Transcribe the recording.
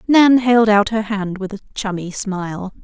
Nan held out her hand with a chummy smile.